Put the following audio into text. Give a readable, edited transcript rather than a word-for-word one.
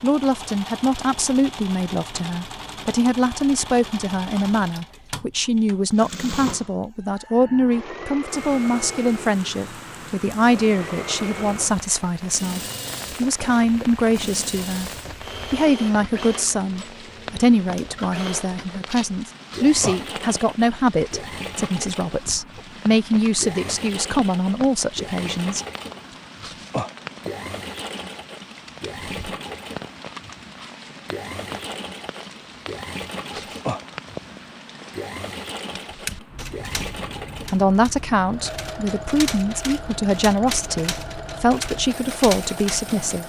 Lord Lufton had not absolutely made love to her, but he had latterly spoken to her in a manner which she knew was not compatible with that ordinary, comfortable masculine friendship with the idea of which she had once satisfied herself. He was kind and gracious to her, behaving like a good son, at any rate while he was there in her presence. "Lucy has got no habit," said Mrs. Roberts, making use of the excuse common on all such occasions. And on that account, with a prudence equal to her generosity, felt that she could afford to be submissive.